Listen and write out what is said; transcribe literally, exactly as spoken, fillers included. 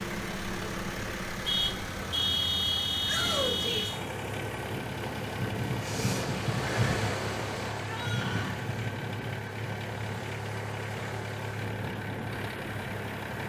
(no speech)